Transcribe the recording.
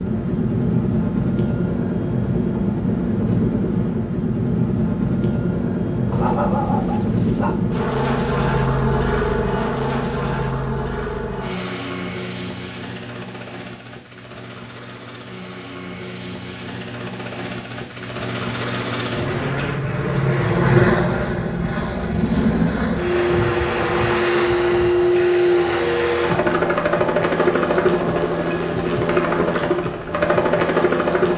(no speech)